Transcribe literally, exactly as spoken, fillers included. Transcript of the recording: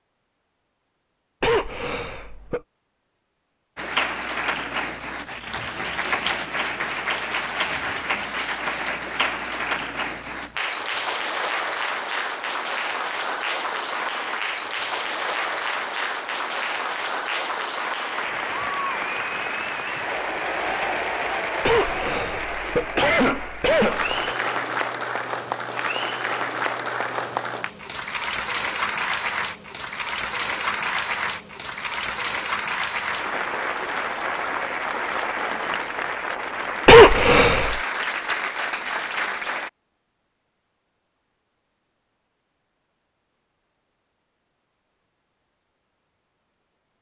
(no speech)